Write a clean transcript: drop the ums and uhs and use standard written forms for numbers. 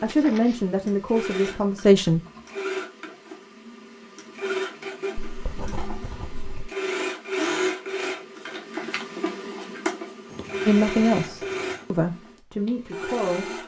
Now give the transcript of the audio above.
I should have mentioned that in the course of this conversation, in nothing else. Over to meet to quarrel